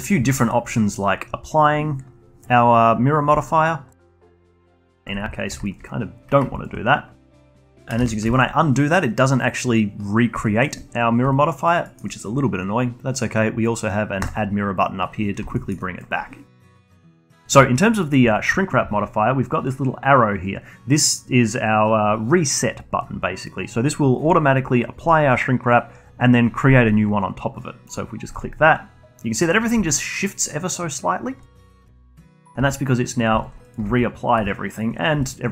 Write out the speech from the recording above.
a few different options like applying our mirror modifier. In our case, we kind of don't want to do that. And as you can see, when I undo that, it doesn't actually recreate our mirror modifier, which is a little bit annoying, but that's okay. We also have an add mirror button up here to quickly bring it back. So in terms of the shrink wrap modifier, we've got this little arrow here. This is our reset button, basically. So this will automatically apply our shrink wrap and then create a new one on top of it. So if we just click that, you can see that everything just shifts ever so slightly. And that's because it's now reapplied everything and